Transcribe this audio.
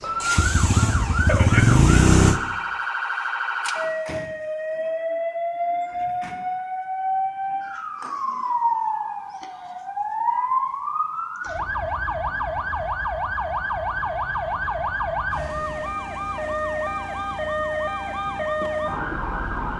(no speech)